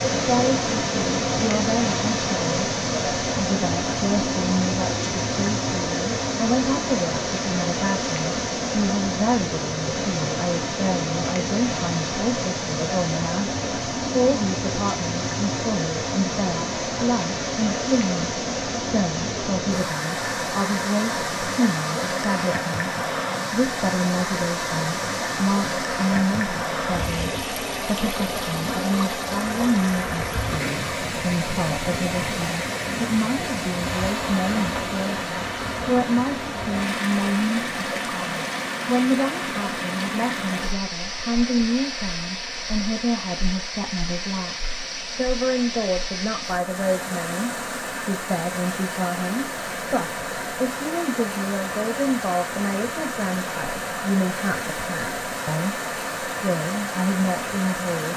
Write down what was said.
When Madame Catherine had left them together, Pansy kneeled down and hid her head in her stepmother's lap. "Silver and gold should not buy the rose, Mammy," she said when she saw him. "But if you will give me your golden ball for my little grandchild, you may have the plant." "Well, I have not been told,"